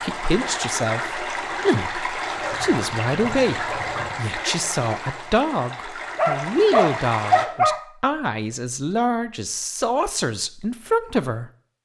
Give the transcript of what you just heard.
You pinched yourself. She was wide awake, yet she saw a dog, a real dog, with eyes as large as saucers in front of her.